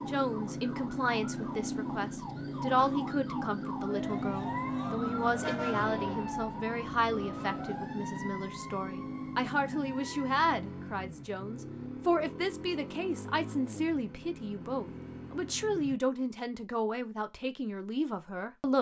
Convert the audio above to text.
Jones, in compliance with this request, did all he could to comfort the little girl, though he was in reality himself very highly affected with Mrs. Miller's story. "I heartily wish you had," cries Jones, "for if this be the case, I sincerely pity you both. But surely you don't intend to go away without taking your leave of her."